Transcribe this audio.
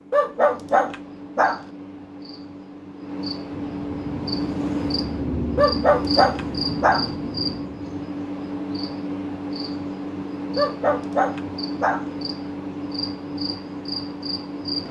(no speech)